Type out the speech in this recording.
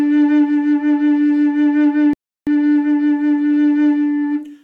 (no speech)